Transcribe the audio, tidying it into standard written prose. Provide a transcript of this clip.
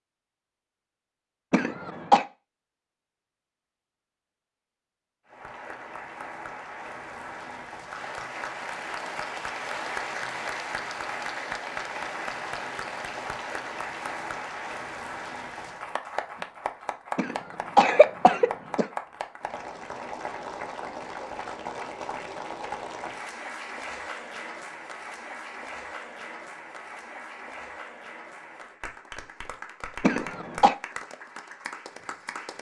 (no speech)